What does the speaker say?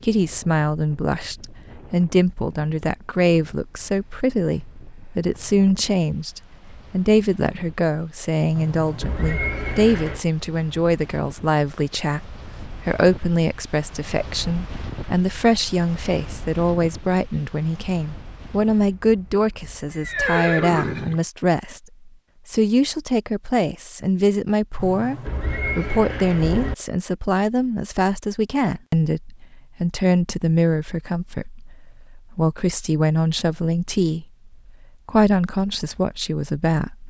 Kitty smiled and blushed, and dimpled under that grave look so prettily that it soon changed, and David let her go, saying indulgently: David seemed to enjoy the girl's lively chat, her openly expressed affection, and the fresh young face that always brightened when he came. "One of my good Dorcases is tired out and must rest, so you shall take her place and visit my poor, report their needs, and supply them as fast as we can," ended, and turned to the mirror for comfort, while Christie went on shoveling tea, quite unconscious what she was about.